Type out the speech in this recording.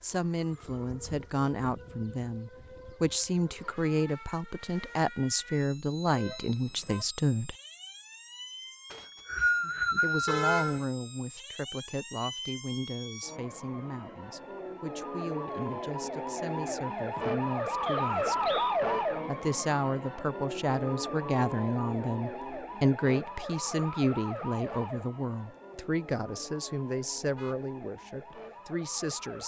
Some influence had gone out from them which seemed to create a palpitant atmosphere of delight in which they stood. It was a long room with triplicate lofty windows facing the mountains, which wheeled in majestic semicircle from north to west. At this hour the purple shadows were gathering on them, and great peace and beauty lay over the world. 3 goddesses whom they severally worshipped, 3 sisters